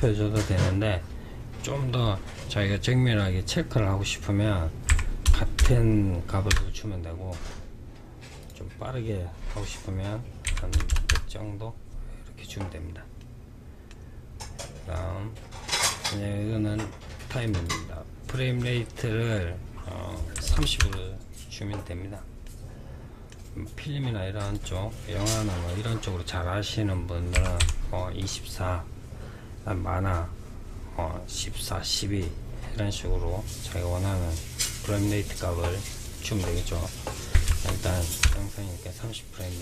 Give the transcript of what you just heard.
해줘도 되는데 좀 더 자기가 정밀하게 체크를 하고 싶으면 같은 값을 주면 되고, 좀 빠르게 하고 싶으면 한 100 정도 이렇게 주면 됩니다. 다음 이거는 타임입니다. 프레임 레이트를 30으로 주면 됩니다. 필름이나 이런 쪽, 영화나 뭐 이런 쪽으로 잘 하시는 분들은 24, 만화 14, 12 이런 식으로 자기가 원하는 프레임 레이트 값을 주면 되겠죠. 일단 영상이니까 30 프레임